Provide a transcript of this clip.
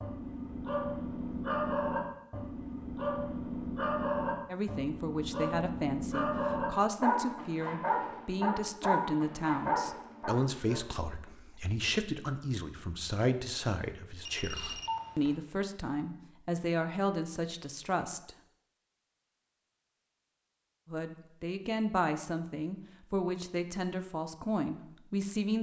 Everything for which they had a fancy caused them to fear being disturbed in the towns. Ellen's face clouded, and he shifted uneasily from side to side of his chair. The first time, as they are held in such distrust. They again buy something for which they tender false coin, receiving